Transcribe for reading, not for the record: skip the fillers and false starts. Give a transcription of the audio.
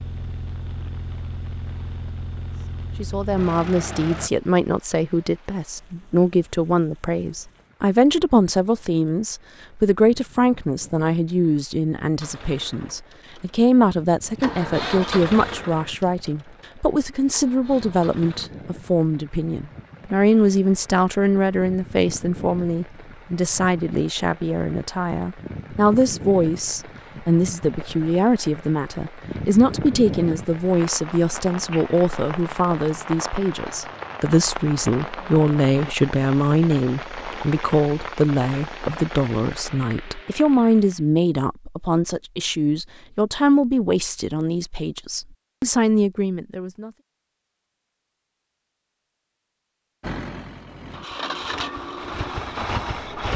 She saw their marvellous deeds, yet might not say who did best, nor give to one the praise. I ventured upon several themes with a greater frankness than I had used in Anticipations. It came out of that second effort guilty of much rash writing, but with considerable development of formed opinion. Marian was even stouter and redder in the face than formerly, and decidedly shabbier in attire. Now this voice, and this is the peculiarity of the matter, is not to be taken as the voice of the ostensible author who fathers these pages. For this reason your lay should bear my name, and be called the Lay of the Dolorous Knight. If your mind is made up upon such issues, your time will be wasted on these pages. I signed the agreement. There was nothing.